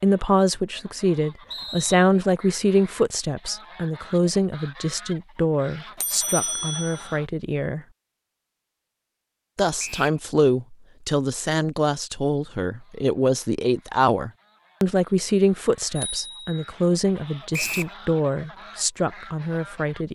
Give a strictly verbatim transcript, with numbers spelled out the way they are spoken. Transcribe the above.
In the pause which succeeded, a sound like receding footsteps and the closing of a distant door struck on her affrighted ear. Thus time flew, till the sand-glass told her it was the eighth hour. Like receding footsteps and the closing of a distant door struck on her affrighted